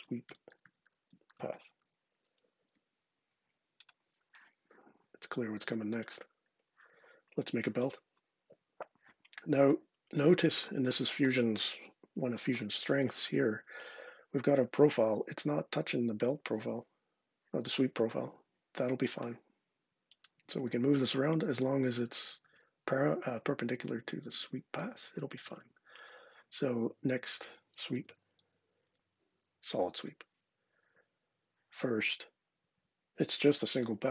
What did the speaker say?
sweep path. It's clear what's coming next. Let's make a belt. Now notice, and this is one of Fusion's strengths here, we've got a profile. It's not touching the belt profile, or the sweep profile. That'll be fine. So we can move this around as long as it's perpendicular to the sweep path, it'll be fine. So next sweep, solid sweep. First, it's just a single path.